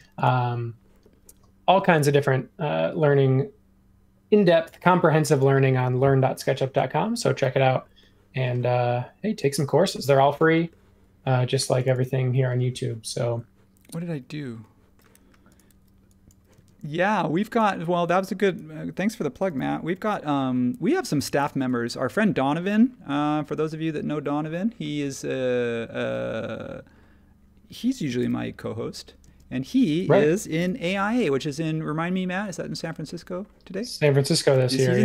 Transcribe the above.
all kinds of different learning, in-depth, comprehensive learning on learn.sketchup.com. So check it out and hey, take some courses. They're all free, just like everything here on YouTube. So what did I do? Yeah, we've got, well, that was a good, thanks for the plug, Matt. We've got, we have some staff members. Our friend Donovan, for those of you that know Donovan, he is, he's usually my co-host. And he is in AIA, which is in, remind me, Matt, is that in San Francisco today? San Francisco this year.